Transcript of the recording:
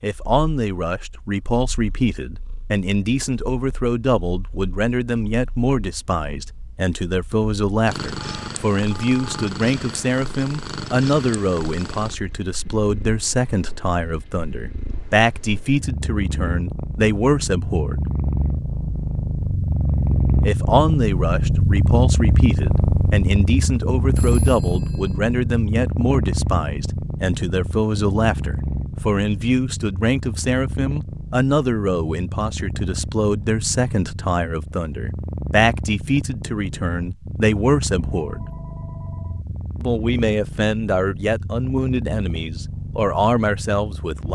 If on they rushed, repulse repeated, an indecent overthrow doubled would render them yet more despised, and to their foes a laughter. For in view stood rank of seraphim, another row in posture to explode their second tire of thunder. Back defeated to return, they worse abhorred. If on they rushed, repulse repeated, an indecent overthrow doubled would render them yet more despised, and to their foes a laughter. For in view stood rank of seraphim, another row in posture to explode their second tire of thunder. Back defeated to return, they worse abhorred. We may offend our yet unwounded enemies, or arm ourselves with